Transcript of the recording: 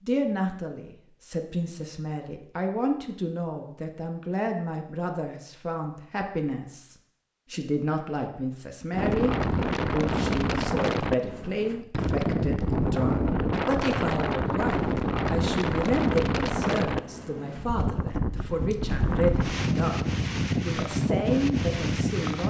"Dear Natalie," said Princess Mary, "I want you to know that I am glad my brother has found happiness." She did not like Princess Mary, whom she saw very plain, affected, and dry. "But if I were right, I should be rendering a service to my fatherland, for which I am ready to die. You were saying that on seeing